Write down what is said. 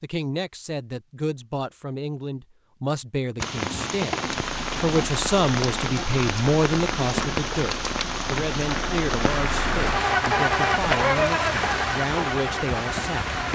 The king next said that goods bought from England must bear the king's stamp, for which a sum was to be paid more than the cost of the goods. The red men cleared a large space and built a fire in the midst of it, round which they all sat.